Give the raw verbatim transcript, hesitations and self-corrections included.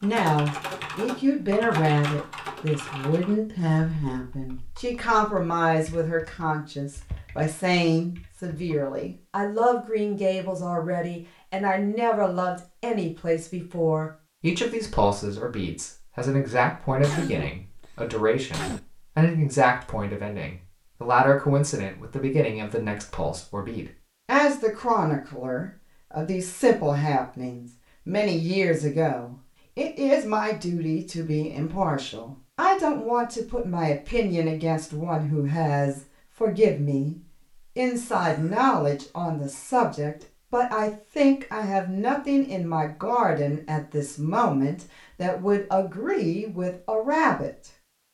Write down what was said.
Now, if you'd been a rabbit, this wouldn't have happened. She compromised with her conscience by saying severely, I love Green Gables already, and I never loved any place before. Each of these pulses or beats has an exact point of beginning, a duration, and an exact point of ending, the latter coincident with the beginning of the next pulse or beat. As the chronicler of these simple happenings many years ago, it is my duty to be impartial. I don't want to put my opinion against one who has, forgive me, inside knowledge on the subject, but I think I have nothing in my garden at this moment that would agree with a rabbit.